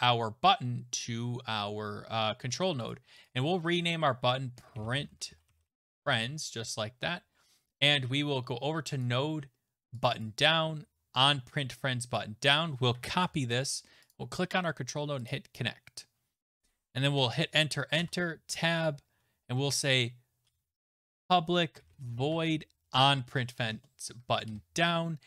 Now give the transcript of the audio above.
our button to our control node. And we'll rename our button print friends, just like that. And we will go over to node button down on print friends button down. We'll copy this. We'll click on our control node and hit connect. And then we'll hit enter, tab, and we'll say public void on print friends button down.